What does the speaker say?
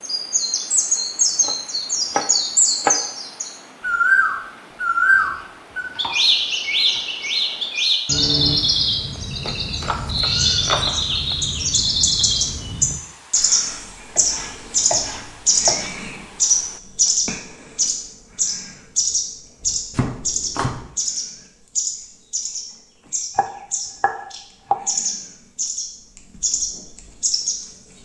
(no speech)